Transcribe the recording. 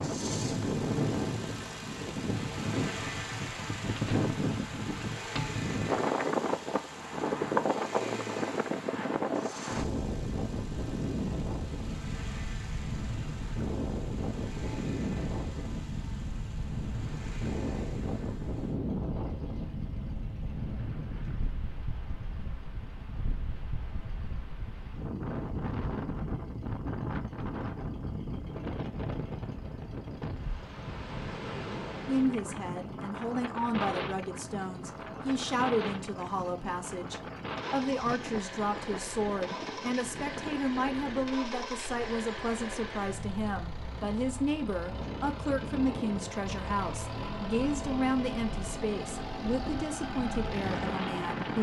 His head, and holding on by the rugged stones, he shouted into the hollow passage. Of the archers dropped his sword, and a spectator might have believed that the sight was a pleasant surprise to him, but his neighbor, a clerk from the king's treasure house, gazed around the empty space with the disappointed air of a man who